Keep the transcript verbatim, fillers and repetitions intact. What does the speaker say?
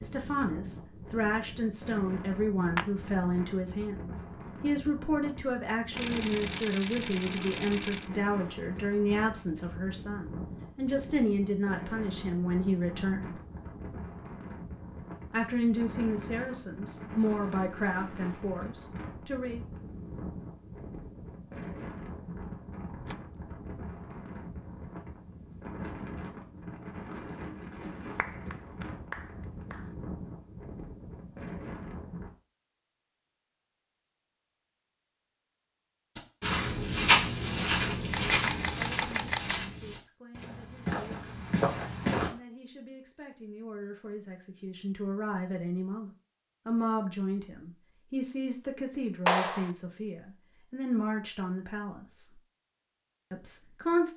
Stephanus thrashed and stoned every one who fell into his hands. He is reported to have actually administered a whipping to the Empress Dowager during the absence of her son, and Justinian did not punish him when he returned. After inducing the Saracens, more by craft than force, to raise he should be expecting the order for his execution to arrive at any moment. A mob joined him. He seized the cathedral of Saint Sophia, and then marched on the palace. Constantine